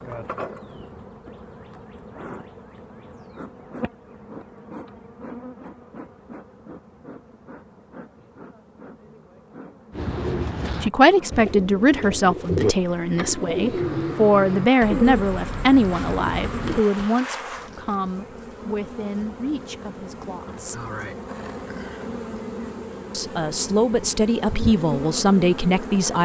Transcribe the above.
Gotcha. She quite expected to rid herself of the tailor in this way, for the bear had never left anyone alive who had once come within reach of his claws. All right. A slow but steady upheaval will someday connect these